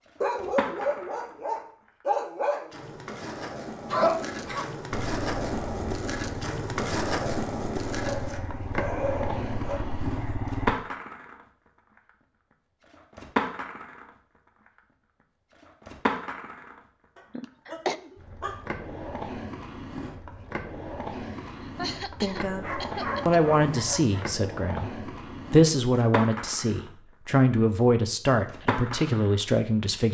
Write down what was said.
Think of what I wanted to see, said Graham. This is what I wanted to see, trying to avoid a start at a particularly striking disfigurement.